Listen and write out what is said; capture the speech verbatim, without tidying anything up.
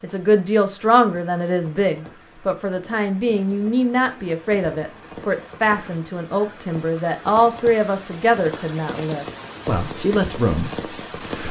It's a good deal stronger than it is big, but for the time being you need not be afraid of it, for it's fastened to an oak timber that all three of us together could not lift. Well, she lets brooms.